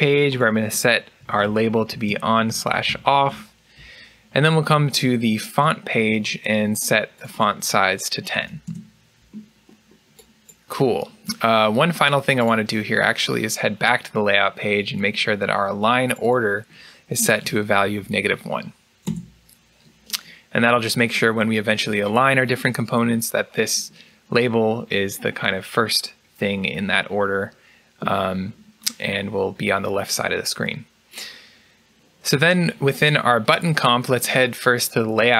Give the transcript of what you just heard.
page where I'm going to set our label to be on/off. And then we'll come to the font page and set the font size to 10. Cool. One final thing I want to do here actually is head back to the layout page and make sure that our align order is set to a value of -1. And that'll just make sure when we eventually align our different components that this label is the kind of first thing in that order, and will be on the left side of the screen. So then within our button comp, let's head first to the layout